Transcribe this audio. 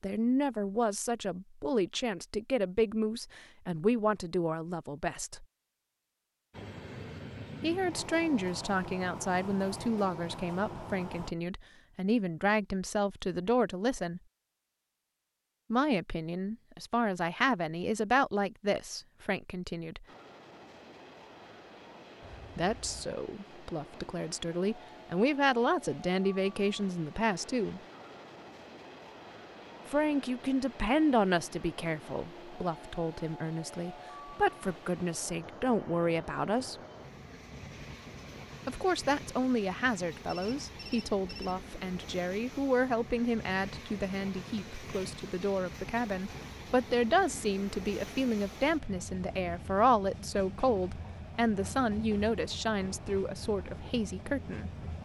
There never was such a bully chance to get a big moose, and we want to do our level best." He heard strangers talking outside when those 2 loggers came up, Frank continued, and even dragged himself to the door to listen. "My opinion, as far as I have any, is about like this," Frank continued. "That's so," Bluff declared sturdily, "and we've had lots of dandy vacations in the past, too." "Frank, you can depend on us to be careful," Bluff told him earnestly. "But for goodness sake, don't worry about us." "Of course that's only a hazard, fellows," he told Bluff and Jerry, who were helping him add to the handy heap close to the door of the cabin. "But there does seem to be a feeling of dampness in the air for all it's so cold, and the sun, you notice, shines through a sort of hazy curtain.